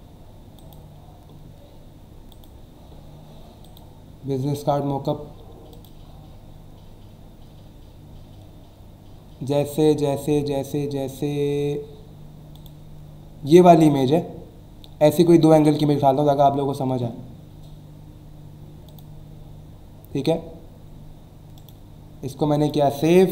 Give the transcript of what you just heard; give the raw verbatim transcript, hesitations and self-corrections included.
Business card mock-up. जैसे जैसे जैसे जैसे ये वाली इमेज है, ऐसी कोई दो एंगल की इमेज डालता हूँ ताकि आप लोगों को समझ आए। ठीक है, इसको मैंने किया सेव।